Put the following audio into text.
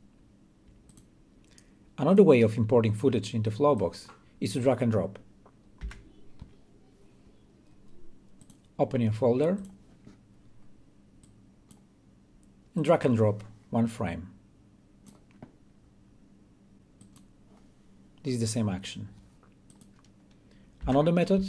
Another way of importing footage into Flowbox is to drag and drop. Open your folder and drag and drop one frame. This is the same action. Another method